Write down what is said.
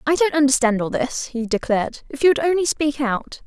"I don't understand all this," he declared. "If you'd only speak out."